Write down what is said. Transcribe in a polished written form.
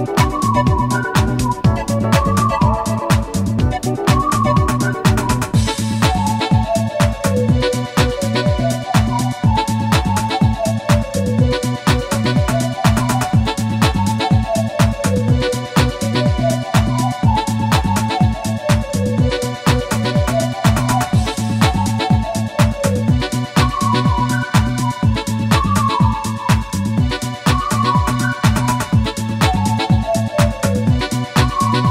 (no speech)